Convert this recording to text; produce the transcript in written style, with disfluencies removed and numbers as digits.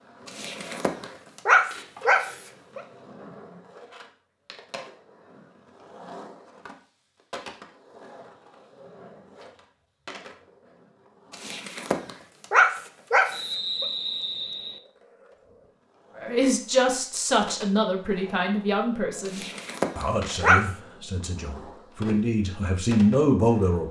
Is just such another pretty kind of young person. Hard save, said Sir John, for indeed I have seen no bolder or